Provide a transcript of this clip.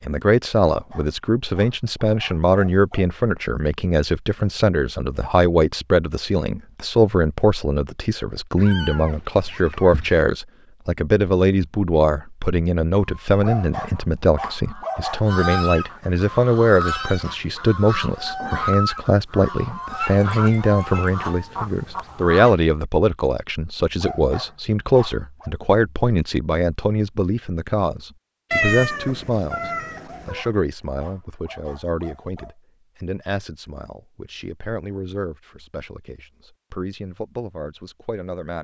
in the great sala, with its groups of ancient Spanish and modern European furniture making as if different centers under the high white spread of the ceiling, the silver and porcelain of the tea service gleamed among a cluster of dwarf chairs, like a bit of a lady's boudoir, putting in a note of feminine and intimate delicacy. His tone remained light, and as if unaware of his presence she stood motionless, her hands clasped lightly, the fan hanging down from her interlaced fingers. The reality of the political action, such as it was, seemed closer, and acquired poignancy by Antonia's belief in the cause. He possessed two smiles, a sugary smile, with which I was already acquainted, and an acid smile, which she apparently reserved for special occasions. Parisian Boulevards was quite another matter.